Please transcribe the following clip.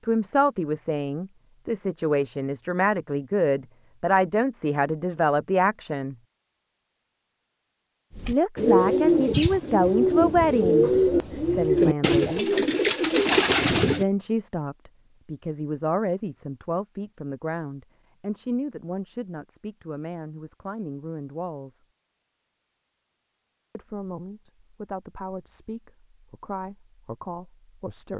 To himself he was saying, "This situation is dramatically good, but I don't see how to develop the action." "Looks like as if he was going to a wedding," said his landlady. Then she stopped, because he was already some 12 feet from the ground, and she knew that one should not speak to a man who was climbing ruined walls. For a moment, without the power to speak, or cry, or call, or stir.